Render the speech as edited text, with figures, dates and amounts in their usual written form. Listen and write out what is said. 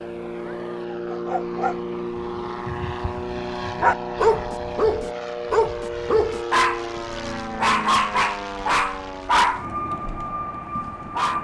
(no speech)